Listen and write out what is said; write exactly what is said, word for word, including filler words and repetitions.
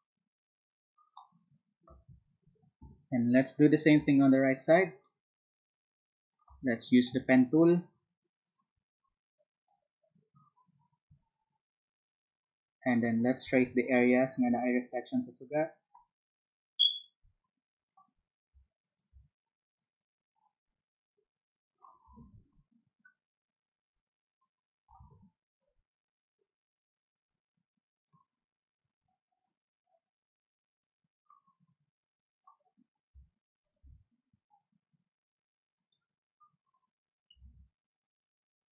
And let's do the same thing on the right side. Let's use the pen tool. And then let's trace the areas nga na ay reflection sa suga.